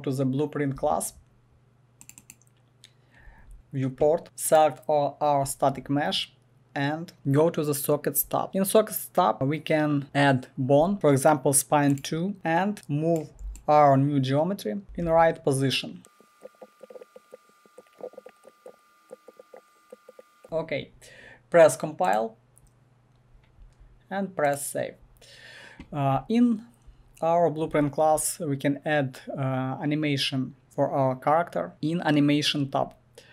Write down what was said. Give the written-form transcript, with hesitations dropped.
to the blueprint class, viewport, select our static mesh, and go to the sockets tab. In sockets tab, we can add bone, for example, spine 2, and move our new geometry in the right position. Okay, press compile and press save. In our blueprint class, we can add animation for our character in animation tab.